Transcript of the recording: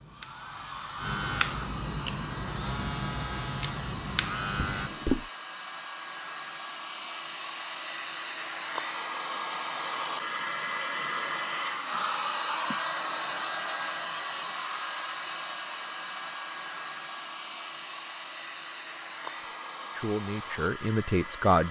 Nature imitates God